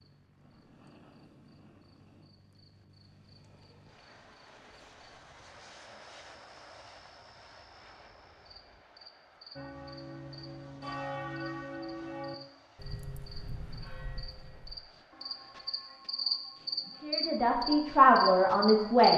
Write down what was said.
Here's a dusty traveler on its way.